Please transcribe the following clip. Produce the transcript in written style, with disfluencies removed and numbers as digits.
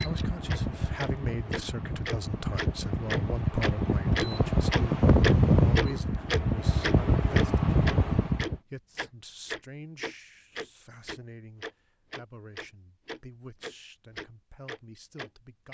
I was conscious of having made the circuit a dozen times, and while one part of my intelligence knew all ways it was unfested, yet some strange, fascinating aberration bewitched and compelled me still to be